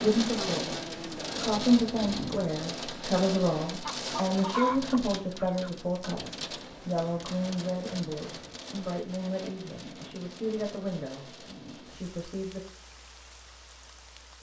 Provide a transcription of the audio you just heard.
Wooden support. Coffin designed square, covers of all, and the shield was composed of feathers of 4 colors, yellow, green, red, and blue. One bright moonlit evening, as she was seated at the window, she perceived the